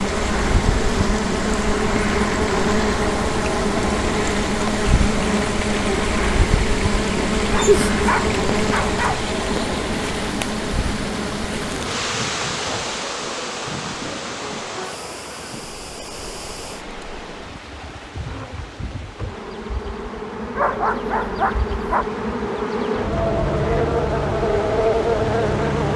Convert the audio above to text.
(no speech)